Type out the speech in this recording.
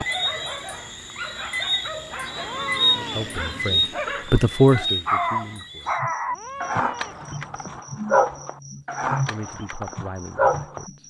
Helping Frank, but the foresters were too mean for him. Only to be plucked violently backwards.